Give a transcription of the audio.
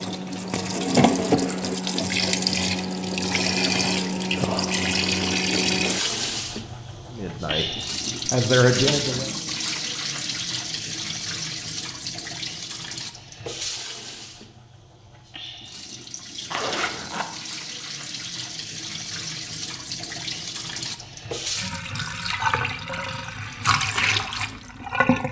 Midnight. Is there a dead delay?